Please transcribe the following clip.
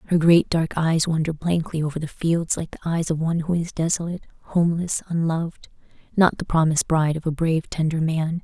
Her great dark eyes wander blankly over the fields like the eyes of one who is desolate, homeless, unloved, not the promised bride of a brave, tender man,